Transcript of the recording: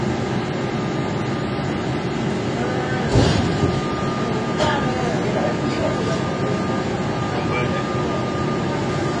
(no speech)